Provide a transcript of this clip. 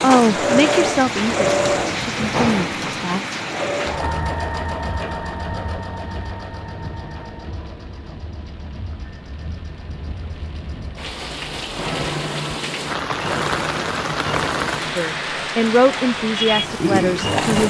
Oh, make yourself easy, she continued just that. And wrote enthusiastic letters to his